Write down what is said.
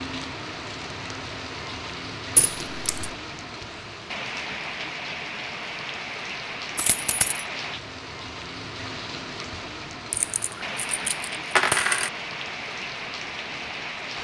(no speech)